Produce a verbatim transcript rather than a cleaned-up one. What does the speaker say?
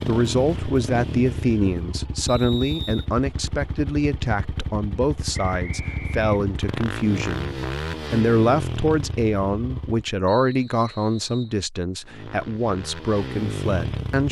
The result was that the Athenians, suddenly and unexpectedly attacked on both sides, fell into confusion, and their left towards Eion, which had already got on some distance, at once broke and fled, and